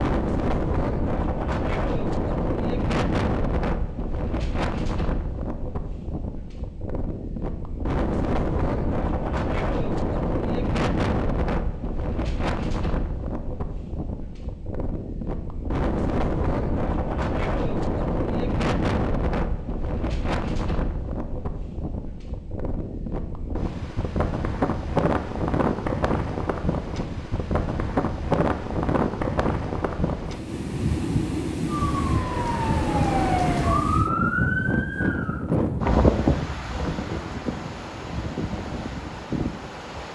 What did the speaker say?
(no speech)